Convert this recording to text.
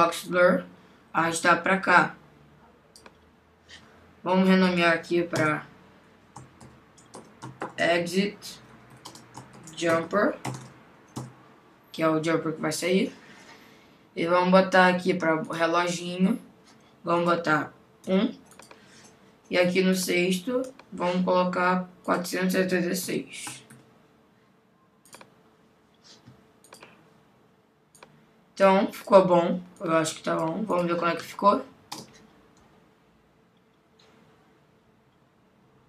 Box Blur, arrastar para cá. Vamos renomear aqui para Exit Jumper, que é o jumper que vai sair. E vamos botar aqui para o reloginho, vamos botar 1. E aqui no sexto, vamos colocar 486. Então, ficou bom. Eu acho que tá bom. Vamos ver como é que ficou.